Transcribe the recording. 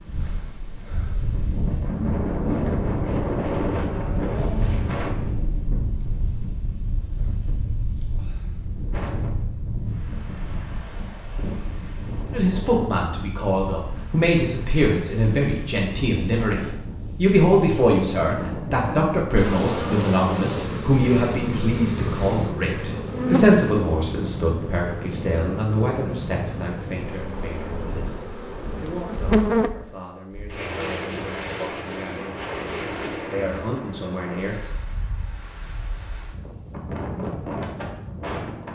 His footman to be called up, who made his appearance in a very genteel livery. You behold before you, sir, that Dr. Primrose, the monogamist, whom you have been pleased to call great. The sensible horses stood perfectly still, and the waggoner's steps sank fainter and fainter in the distance. They walked on, her father merely watching their movements. They are hunting somewhere near.